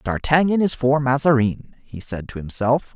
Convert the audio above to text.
"D'Artagnan is for Mazarin," he said to himself.